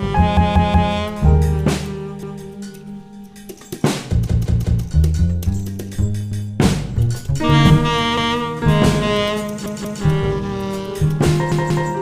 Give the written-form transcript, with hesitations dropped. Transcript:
(no speech)